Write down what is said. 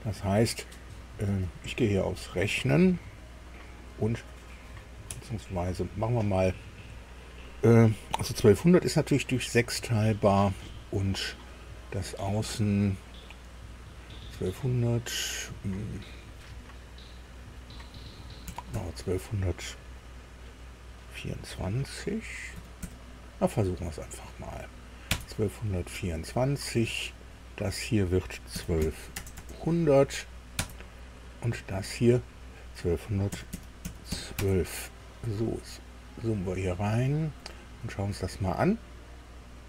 Das heißt, ich gehe hier aufs Rechnen und beziehungsweise machen wir mal, also 1200 ist natürlich durch 6 teilbar und das Außen 1200, 1224, na, versuchen wir es einfach mal. 1224, das hier wird 1200 und das hier 1212. So, zoomen wir hier rein und schauen uns das mal an.